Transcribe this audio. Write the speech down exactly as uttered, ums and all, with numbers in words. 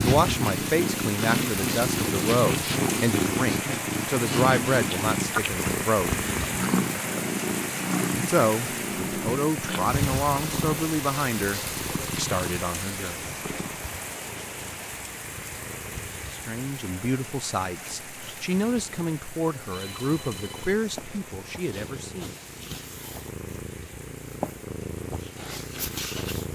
Wash my face clean after the dust of the road, and drink, so the dry bread will not stick in the throat. So, Odo, trotting along soberly behind her, started on her journey. Strange and beautiful sights. She noticed coming toward her a group of the queerest people she had ever seen.